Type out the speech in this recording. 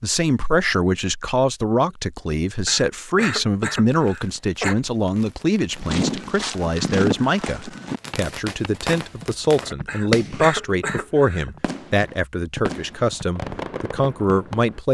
The same pressure which has caused the rock to cleave has set free some of its mineral constituents along the cleavage planes to crystallize there as mica. Captured to the tent of the Sultan and lay prostrate before him, that, after the Turkish custom, the conqueror might place